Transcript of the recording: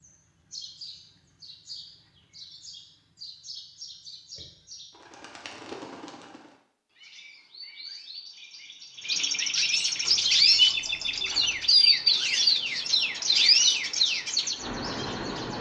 (no speech)